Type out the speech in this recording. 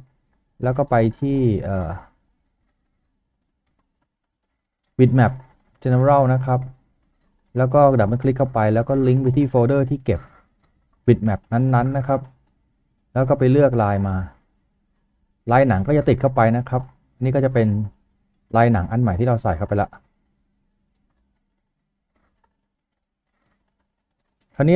แล้วก็ไปที่bitmap general นะครับแล้วก็ดับเบิลคลิกเข้าไปแล้วก็ลิงก์ไปที่โฟลเดอร์ที่เก็บ bitmap นั้นๆนะครับแล้วก็ไปเลือกลายมาลายหนังก็จะติดเข้าไปนะครับนี่ก็จะเป็นลายหนังอันใหม่ที่เราใส่เข้าไปละ